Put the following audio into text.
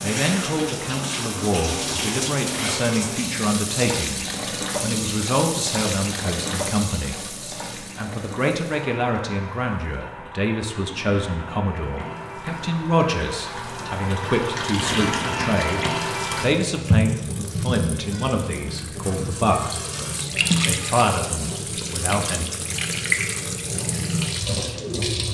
They then called a council of war to deliberate concerning future undertakings, when it was resolved to sail down the coast in company. And for the greater regularity and grandeur, Davis was chosen Commodore. Captain Rogers, having equipped 2 sloops for trade, Davis obtained employment in one of these, called the Buck. They fired at them without any